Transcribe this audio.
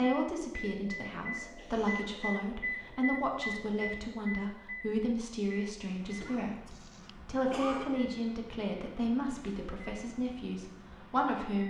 They all disappeared into the house, the luggage followed, and the watchers were left to wonder who the mysterious strangers were, till a fair collegian declared that they must be the professor's nephews, one of whom